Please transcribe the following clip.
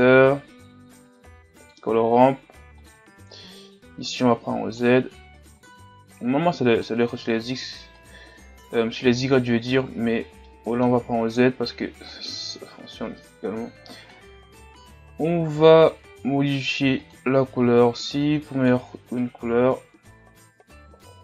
colorant. Ici on va prendre au Z. Normalement ça doit être sur les X, sur les Y je veux dire, mais là on va prendre au Z parce que ça fonctionne également. On va modifier la couleur aussi pour mettre une couleur.